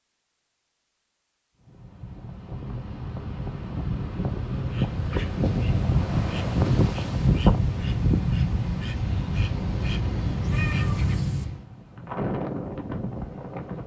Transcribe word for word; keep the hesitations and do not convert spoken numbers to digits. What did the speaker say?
(no speech)